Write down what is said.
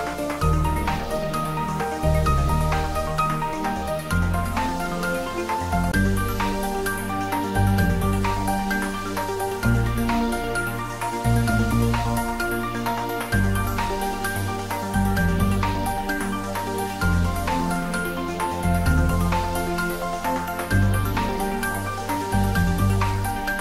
(no speech)